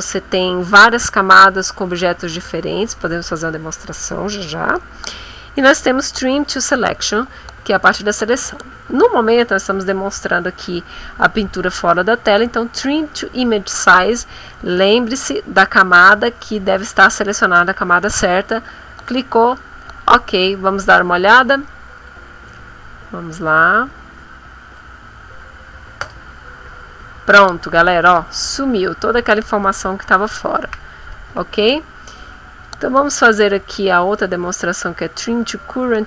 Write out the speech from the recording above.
você tem várias camadas com objetos diferentes, podemos fazer uma demonstração já. E nós temos Trim to Selection, que é a parte da seleção. No momento, nós estamos demonstrando aqui a pintura fora da tela, então Trim to Image Size, lembre-se da camada que deve estar selecionada, a camada certa. Clicou, ok, vamos dar uma olhada. Vamos lá. Pronto, galera, ó, sumiu toda aquela informação que estava fora, ok? Então, vamos fazer aqui a outra demonstração, que é Trim to Current